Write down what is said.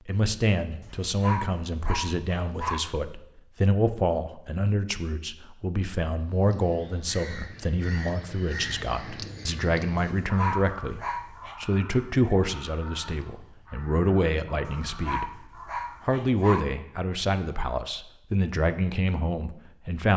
It must stand till someone comes and pushes it down with his foot. Then it will fall, and under its roots will be found more gold and silver than even Mark the Rich has got. The dragon might return directly, so they took 2 horses out of the stable and rode away at lightning speed. Hardly were they out of sight of the palace than the dragon came home and found